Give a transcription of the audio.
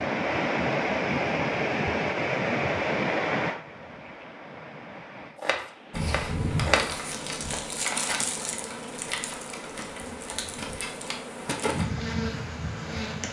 (no speech)